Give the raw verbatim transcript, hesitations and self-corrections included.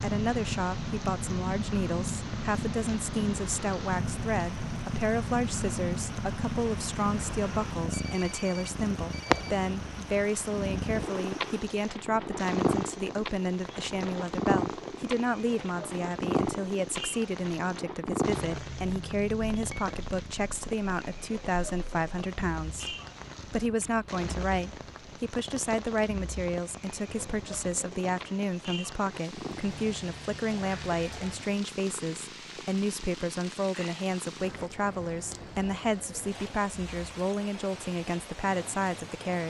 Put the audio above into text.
At another shop, he bought some large needles, half a dozen skeins of stout wax thread, a pair of large scissors, a couple of strong steel buckles, and a tailor's thimble. Then, very slowly and carefully, he began to drop the diamonds into the open end of the chamois leather belt. He did not leave Maudesley Abbey until he had succeeded in the object of his visit, and he carried away in his pocketbook checks to the amount of two thousand five hundred pounds. But he was not going to write. He pushed aside the writing materials and took his purchases of the afternoon from his pocket, confusion of flickering lamplight and strange faces, and newspapers unfurled in the hands of wakeful travelers, and the heads of sleepy passengers rolling and jolting against the padded sides of the carriage.